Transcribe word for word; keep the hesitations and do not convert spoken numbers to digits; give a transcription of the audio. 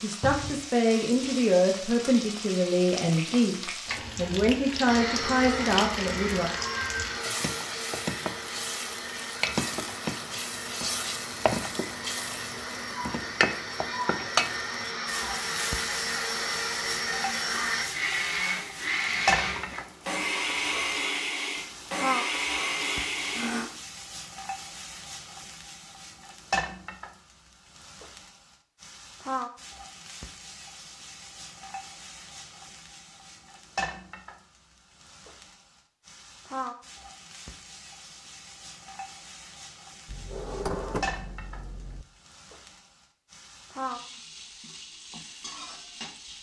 He stuck the spade into the earth perpendicularly and deep, and when he tried to close it up, it would not.